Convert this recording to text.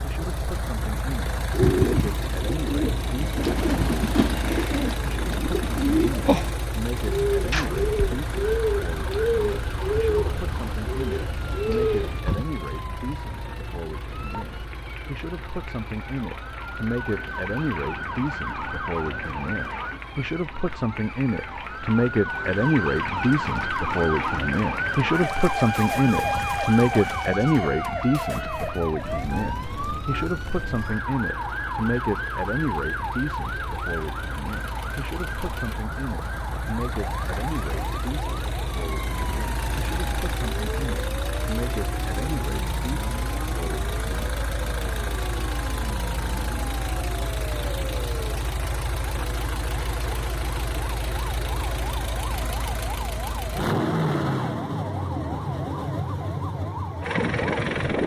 She would put something in there. At any rate, make it at any rate decent before we came in. We should have put something in it to make it at any rate decent before we came in. We should have put something in it to make it at any rate decent before we came in. We should have put something in it to make it at any rate decent before we came in. We should have put something in it to make it at any rate decent before we came in. We should have put something in it to make it at any rate decent before we came in. We should have put something in it to make it at any rate decent before we came in.